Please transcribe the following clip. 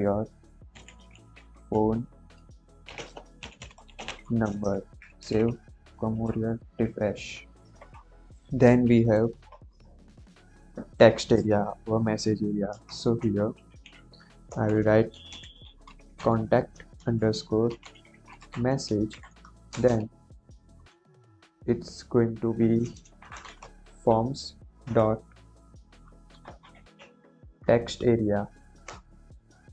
your phone number. Save, come over here, refresh. Then we have text area or message area. So here I will write contact_message, then it's going to be forms.text area.